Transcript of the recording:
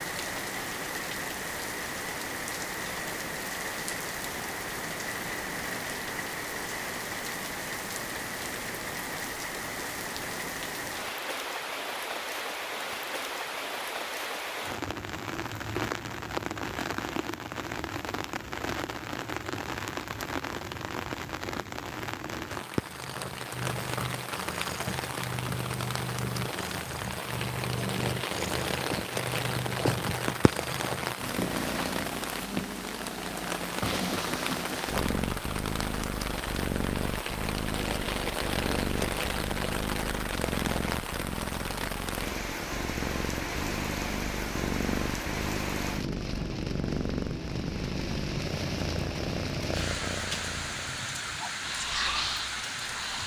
(no speech)